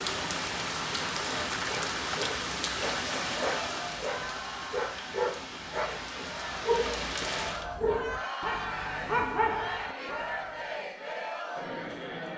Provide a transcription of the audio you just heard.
(no speech)